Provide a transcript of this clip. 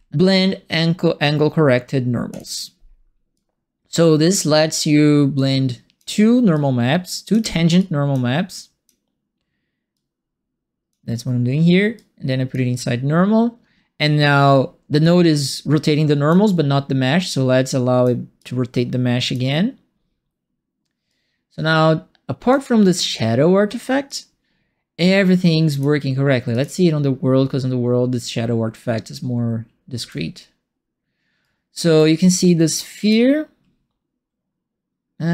blend angle corrected normals. So this lets you blend two tangent normal maps. That's what I'm doing here. And then I put it inside normal. And now the node is rotating the normals, but not the mesh. So let's allow it to rotate the mesh again. So now, apart from this shadow artifact, everything's working correctly. Let's see it on the world, because on the world, this shadow artifact is more discrete. So you can see the sphere.